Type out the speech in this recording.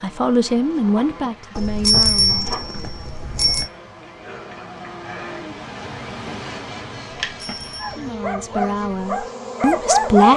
I followed him and went back to the main lounge. Miles per hour. It was black.